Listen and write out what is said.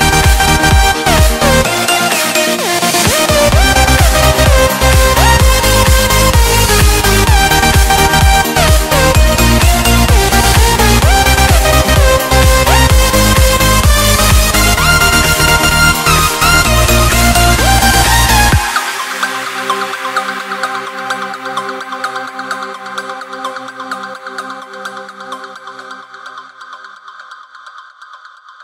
(no speech)